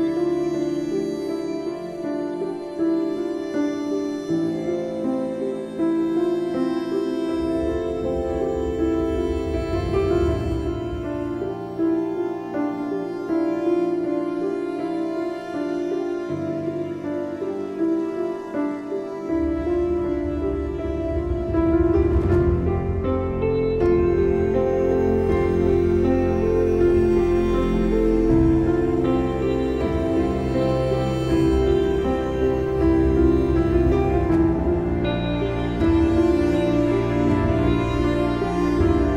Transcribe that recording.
(no speech)